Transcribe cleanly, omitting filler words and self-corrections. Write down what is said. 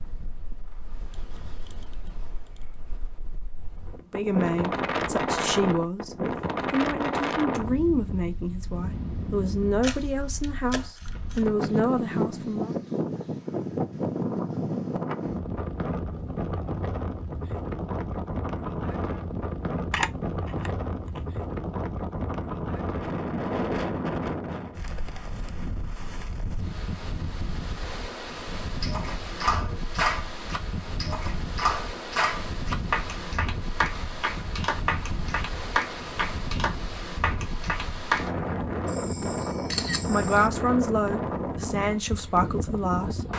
Bigger May, such as she was, he might not even dream of making his wife. There was nobody else in the house, and there was no other house for Mother. My glass runs low, the sand shall sparkle to the last.